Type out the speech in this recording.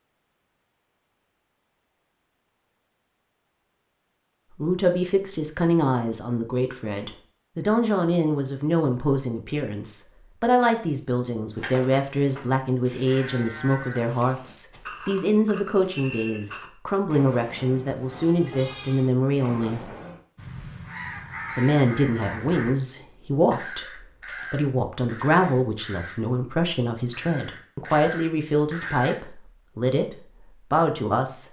Rouletabille fixed his cunning eyes on the great Fred. The Donjon Inn was of no imposing appearance, but I like these buildings with their rafters blackened with age and the smoke of their hearths, these inns of the coaching days, crumbling erections that will soon exist in the memory only. The man didn't have wings. He walked, but he walked on the gravel which left no impression of his tread. He quietly refilled his pipe, lit it, bowed to us,